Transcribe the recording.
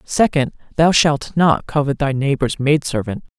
Second, thou shalt not covet thy neighbor's maidservant.